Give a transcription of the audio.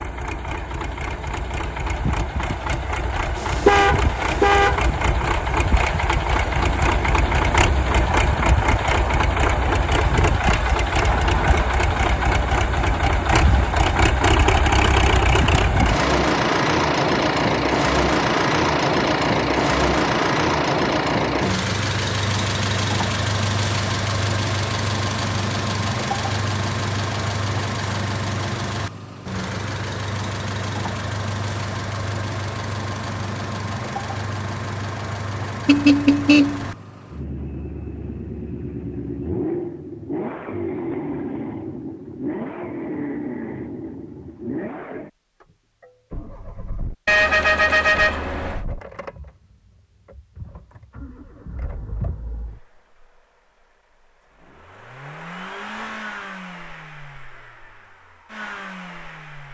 (no speech)